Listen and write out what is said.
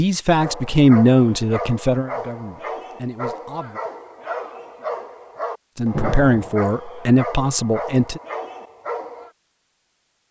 These facts became known to the Confederate government, and it was obvious in preparing for, and if possible,